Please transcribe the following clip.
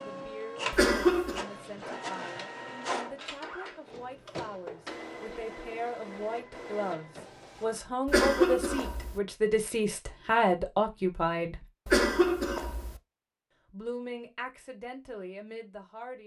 the beer and the scented fire, and the chaplet of white flowers with a pair of white gloves was hung over the seat which the deceased had occupied. Blooming accidentally amid the hardy